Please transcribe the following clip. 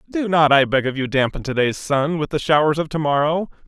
Do not, I beg of you, dampen today's sun with the showers of tomorrow.